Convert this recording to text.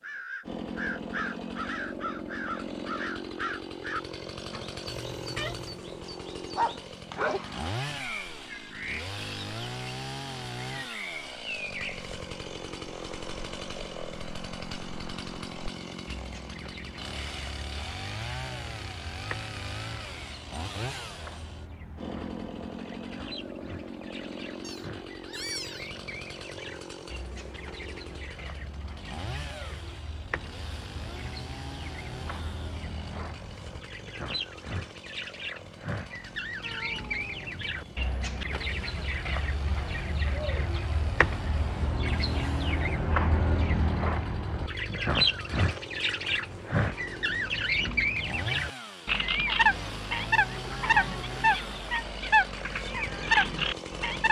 (no speech)